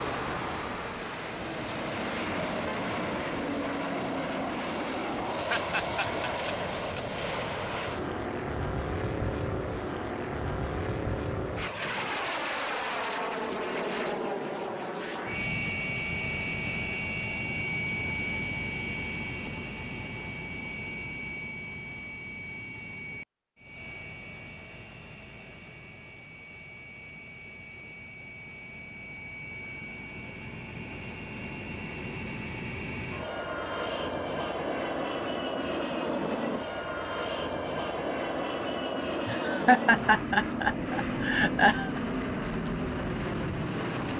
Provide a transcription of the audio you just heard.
(no speech)